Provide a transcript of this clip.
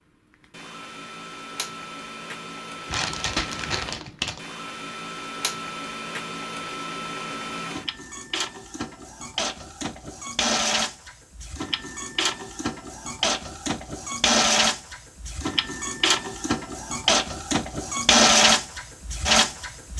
(no speech)